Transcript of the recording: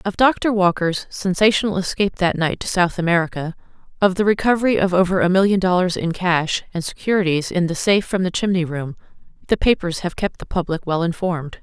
Of Dr. Walker's sensational escape that night to South America, of the recovery of over $1 million in cash and securities in the safe from the chimney room, the papers have kept the public well informed.